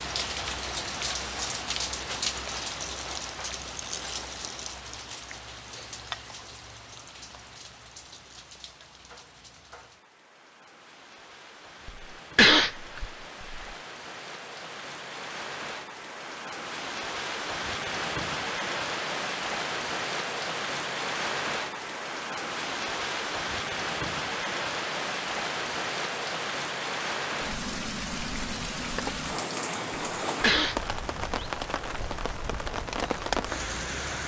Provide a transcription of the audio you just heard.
(no speech)